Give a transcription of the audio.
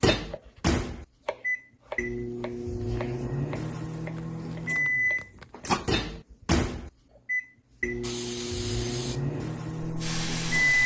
(no speech)